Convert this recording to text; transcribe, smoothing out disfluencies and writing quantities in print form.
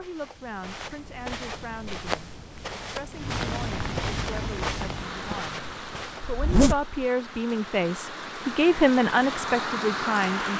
he looked round, Prince Andrew frowned again, expressing his annoyance at whoever was touching his arm. But when he saw Pierre's beaming face, he gave him an unexpectedly kind and